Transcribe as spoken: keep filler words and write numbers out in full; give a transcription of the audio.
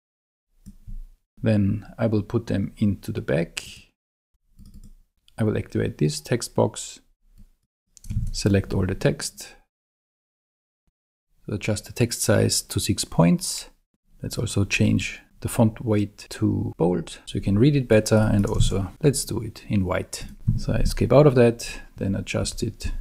Then I will put them into the back. I will activate this text box, select all the text, so adjust the text size to six points. Let's also change the font weight to bold so you can read it better, and also let's do it in white. So I escape out of that, then adjust it